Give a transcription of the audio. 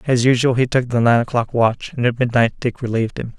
As usual, he took the 9 o'clock watch, and at midnight Dick relieved him.